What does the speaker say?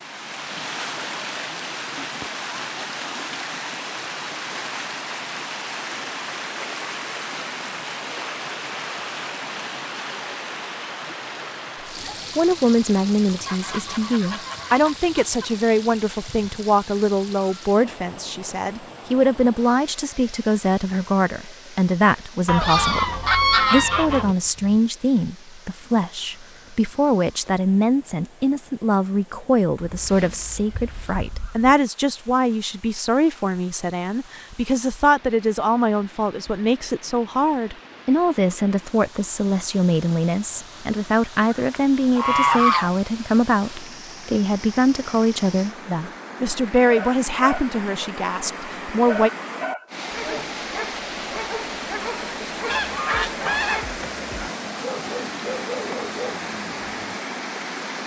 One of woman's magnanimities is to yield. I don't think it's such a very wonderful thing to walk a little low board fence, she said. He would have been obliged to speak to Cosette of her garter, and that was impossible. This bordered on a strange theme, the flesh, before which that immense and innocent love recoiled with a sort of sacred fright. And that is just why you should be sorry for me, said Anne, because the thought that it is all my own fault is what makes it so hard. In all this, and athwart this celestial maidenliness, and without either of them being able to say how it had come about, they had begun to call each other that. Mr. Barry, what has happened to her? She gasped, more white.